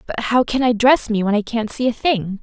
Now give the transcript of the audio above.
But how can I dress me when I can't see a thing?